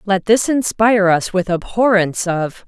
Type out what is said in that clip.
Let this inspire us with abhorrence of